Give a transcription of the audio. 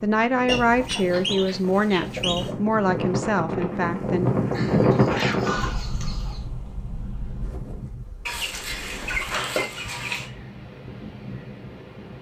The night I arrived here, he was more natural, more like himself, in fact, than...